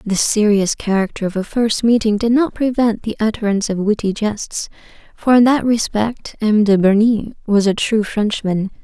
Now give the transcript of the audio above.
The serious character of a first meeting did not prevent the utterance of witty jests, for in that respect M. de Bernis was a true Frenchman,